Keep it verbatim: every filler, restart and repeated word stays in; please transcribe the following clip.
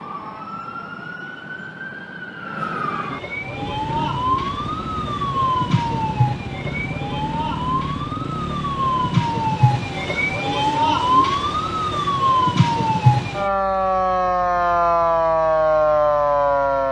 (no speech)